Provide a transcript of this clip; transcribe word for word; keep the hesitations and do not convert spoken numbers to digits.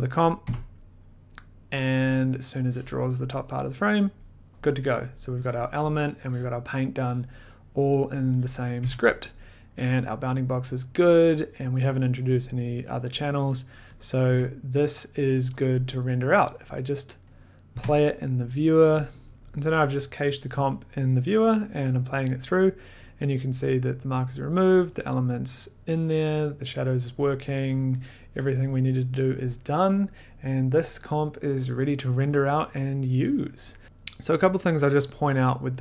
the comp, and as soon as it draws the top part of the frame, good to go. So we've got our element and we've got our paint done all in the same script, and our bounding box is good, and we haven't introduced any other channels. So this is good to render out. If I just play it in the viewer, and so now I've just cached the comp in the viewer and I'm playing it through, and you can see that the markers are removed, the elements in there, the shadows is working, everything we needed to do is done, and this comp is ready to render out and use. So a couple things I'll just point out with